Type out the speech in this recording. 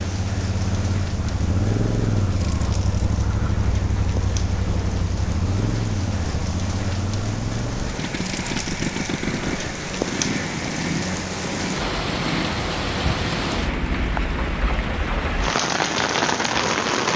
(no speech)